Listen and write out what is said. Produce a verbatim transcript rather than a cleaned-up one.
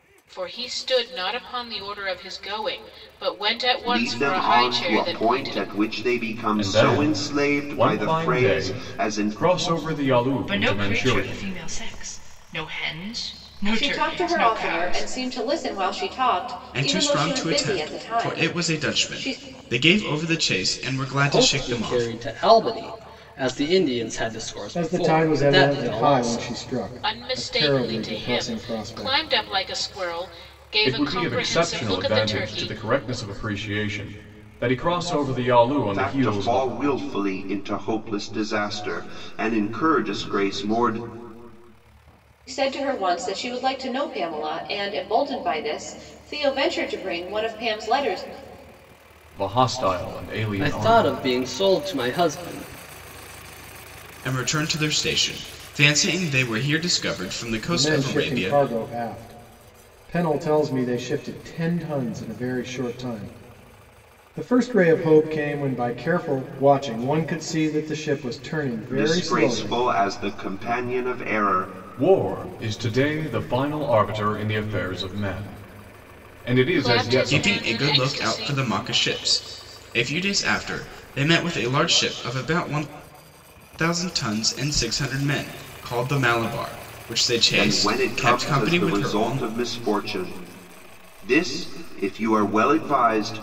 For he stood not upon the order of his going, but went at once for a high chair that pointed at which they become so enslaved by the phrase as in cross over the Yalu but no creature of the female sex, no hens, no she turkeys, talked to her no oftener cows. And seemed to listen while she talked, and too strong to attend, for it was a Dutchman. She... They gave over the chase and were glad to shake them off. Carried to Albany, as the Indians had discoursed before. As the tide was evidently high when she struck, unmistakably to him, climbed up like a squirrel, gave a comprehensive look at the turkey. To the correctness of appreciation, that he cross over the Yalu on the heels to fall willfully into hopeless disaster, and incur disgrace more. He said to her once that she would like to know Pamela, and, emboldened by this, Theo ventured to bring one of Pam's letters. The hostile and alien I thought army. Of being sold to my husband. And returned to their station, fancying they were here discovered from the coast of Arabia. Cargo aft. Pennell tells me they shifted ten tons in a very short time. The first ray of hope came when, by careful watching, one could see that the ship was turning very slowly. Disgraceful as the companion of error. War is today the final arbiter in the affairs of men. And it is as yet keeping a good look out for the Maka ships. A few days after, they met with a large ship of about one thousand tons and six hundred men, called the Malabar, which they chased, and when it kept company with her. Result of misfortune. This, if you are well advised,